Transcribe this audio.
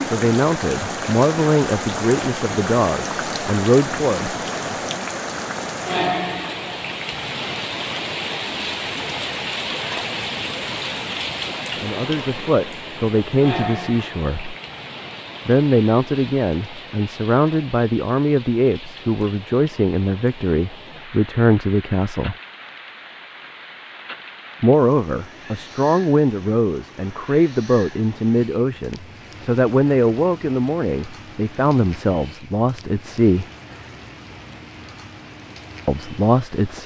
So they mounted, marveling at the greatness of the dog, and rode forth. And others afoot, till they came to the seashore. Then they mounted again, and surrounded by the army of the apes, who were rejoicing in their victory, returned to the castle. Moreover, a strong wind arose and carried the boat into mid-ocean, so that when they awoke in the morning, they found themselves lost at sea.